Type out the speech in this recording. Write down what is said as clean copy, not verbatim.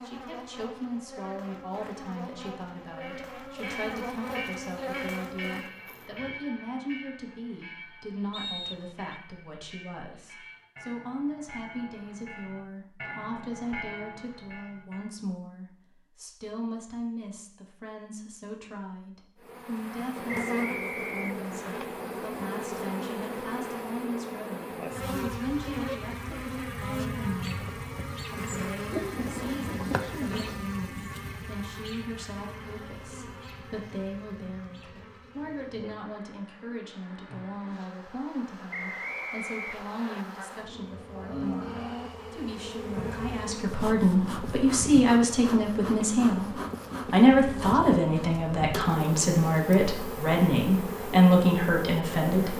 She kept choking and swallowing all the time that she thought about it. She tried to comfort herself with the idea that what he imagined her to be did not alter the fact of what she was. So on those happy days of yore, oft as I dare to dwell once more, still must I miss the friends so tried, whom death had separated from myself. The last time she had passed along this road was when she had left the little fire in me. The grave season between me, and she herself purpose, but they were buried. Margaret did not want to encourage him to go on by replying to him, and so prolonging the discussion before him. To be sure, I ask your pardon, but you see, I was taken up with Miss Hale. I never thought of anything of that kind, said Margaret, reddening and looking hurt and offended.